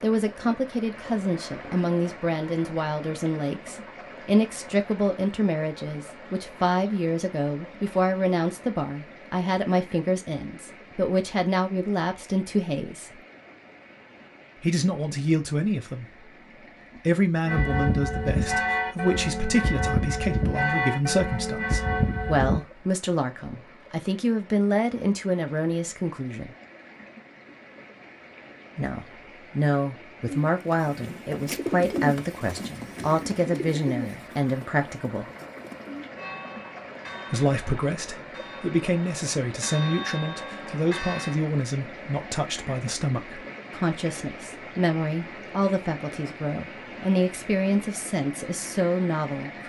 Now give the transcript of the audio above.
There was a complicated cousinship among these Brandons, Wilders, and Lakes, inextricable intermarriages, which 5 years ago, before I renounced the bar, I had at my fingers' ends, but which had now relapsed into haze. He does not want to yield to any of them. Every man and woman does the best of which his particular type is capable under a given circumstance. Well, Mr. Larcom, I think you have been led into an erroneous conclusion. No, with Mark Wilder it was quite out of the question, altogether visionary and impracticable. As life progressed, it became necessary to send nutriment to those parts of the organism not touched by the stomach. Consciousness, memory, all the faculties grow, and the experience of sense is so novel